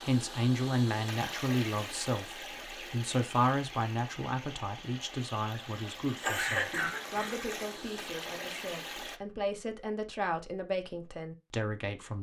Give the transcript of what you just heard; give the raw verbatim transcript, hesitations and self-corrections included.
Hence angel and man naturally love self, insofar as by natural appetite each desires what is good for self. Rub the pickled pea fish on the shrimp, and place it and the trout in a baking tin. Derogate from